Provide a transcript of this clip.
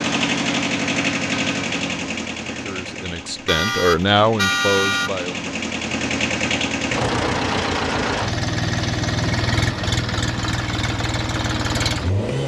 In extent are now enclosed by